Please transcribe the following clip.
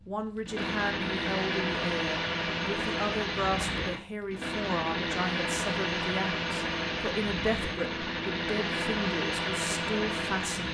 one rigid hand he held in the air, with the other grasped at a hairy forearm which I had severed with the axe, for in a death grip the dead fingers were still fastened